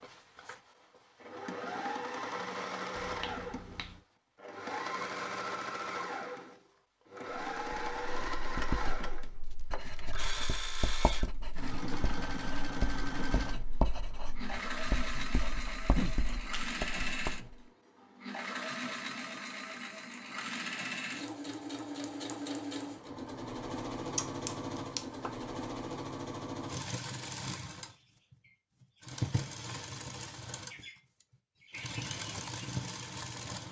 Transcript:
(no speech)